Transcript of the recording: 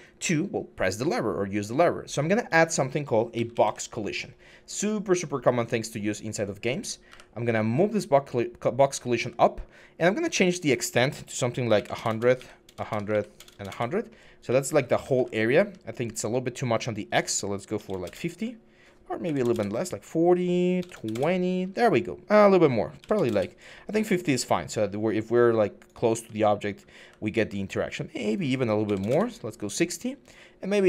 2, well, press the lever or use the lever. So I'm going to add something called a box collision. Super common things to use inside of games. I'm going to move this box collision up, and I'm going to change the extent to something like 100, 100, and 100. So that's like the whole area. I think it's a little bit too much on the X, so let's go for like 50, or maybe a little bit less, like 40, 20. There we go. A little bit more, probably like, I think 50 is fine. So that if we're like close to the object, we get the interaction. Maybe even a little bit more. So let's go 60, and maybe